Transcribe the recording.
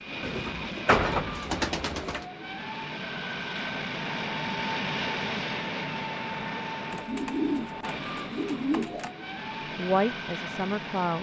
White as a summer cloud.